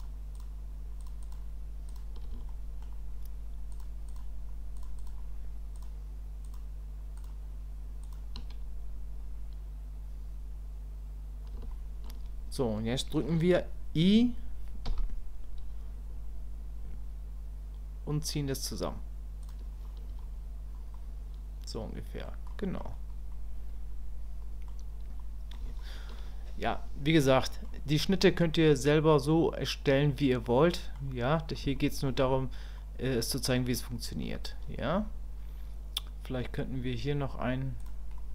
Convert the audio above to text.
So, und jetzt drücken wir I und ziehen das zusammen. So ungefähr, genau. Ja, wie gesagt, die Schnitte könnt ihr selber so erstellen, wie ihr wollt. Ja, hier geht es nur darum, es zu zeigen, wie es funktioniert. Ja, vielleicht könnten wir hier noch einen